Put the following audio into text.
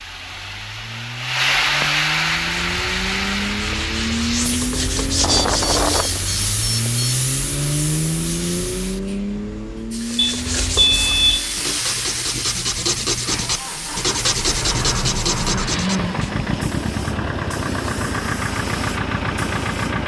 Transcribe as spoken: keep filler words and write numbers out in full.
(no speech)